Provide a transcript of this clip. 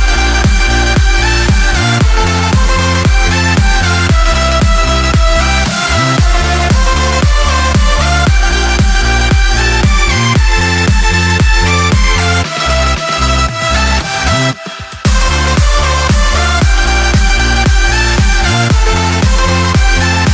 (no speech)